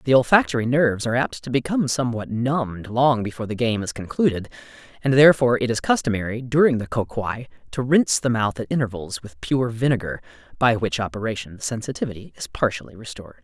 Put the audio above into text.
The olfactory nerves are apt to become somewhat numbed long before the game is concluded, and therefore it is customary, during the kokwai, to rinse the mouth at intervals with pure vinegar, by which operation the sensitivity is partially restored.